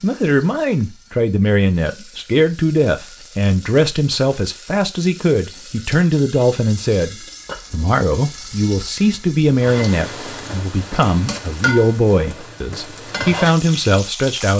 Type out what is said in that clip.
"Mother mine!" cried the Marionette, scared to death, and dressed himself as fast as he could. He turned to the Dolphin and said, "Tomorrow you will cease to be a Marionette and will become a real boy." He found himself stretched out